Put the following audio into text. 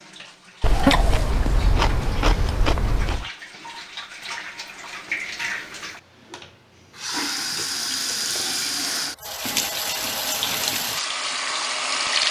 (no speech)